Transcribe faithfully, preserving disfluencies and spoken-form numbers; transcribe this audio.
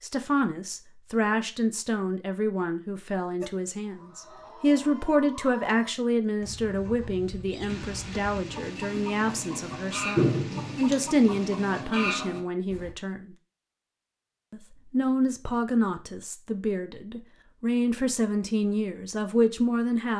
Stephanus thrashed and stoned every one who fell into his hands. He is reported to have actually administered a whipping to the Empress Dowager during the absence of her son, and Justinian did not punish him when he returned. Known as Pogonatus the Bearded, reigned for seventeen years, of which more than half